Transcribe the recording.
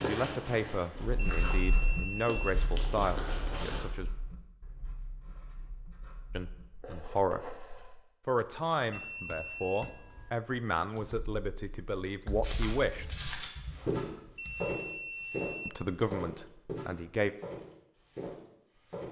He left the paper, written indeed, in no graceful style, yet such as and horror. For a time, therefore, every man was at liberty to believe what he wished to the government, and he gave